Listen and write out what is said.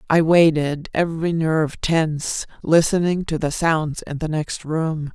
I waited, every nerve tense, listening to the sounds in the next room.